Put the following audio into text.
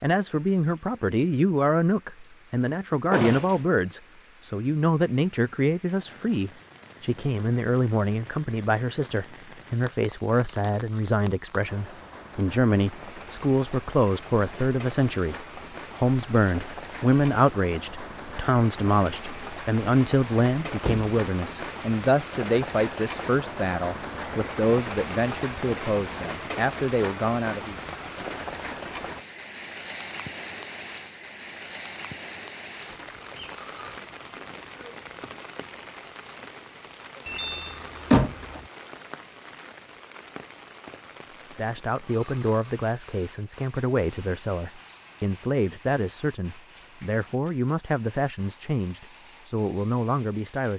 And as for being her property, you are a Nook, and the natural guardian of all birds, so you know that nature created us free." She came in the early morning accompanied by her sister, and her face wore a sad and resigned expression. In Germany, schools were closed for a third of a century. Homes burned, women outraged, towns demolished, and the untilled land became a wilderness. And thus did they fight this first battle with those that ventured to oppose them, after they were gone out of Egypt. Dashed out the open door of the glass case and scampered away to their cellar. Enslaved, that is certain. Therefore, you must have the fashions changed, so it will no longer be stylish